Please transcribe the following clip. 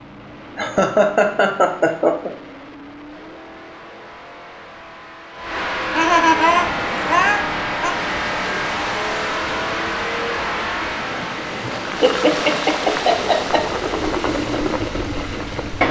(no speech)